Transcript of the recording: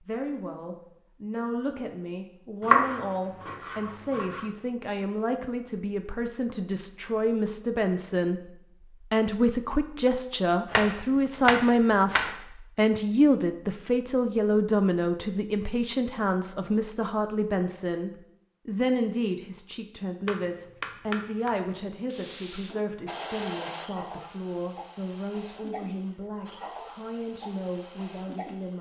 "Very well. Now look at me, one and all, and say if you think I am likely to be a person to destroy Mr. Benson." And with a quick gesture I threw aside my mask and yielded the fatal yellow domino to the impatient hands of Mr. Hartley Benson. Then indeed his cheek turned livid, and the eye which had hitherto preserved its steadiness sought the floor, or rose over him black, high and low, without a glimmer.